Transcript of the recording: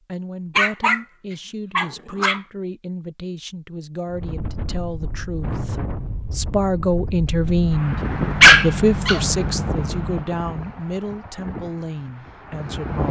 And when Breton issued his peremptory invitation to his guardian to tell the truth, Spargo intervened. "The 5th or 6th as you go down Middle Temple Lane," answered Molly.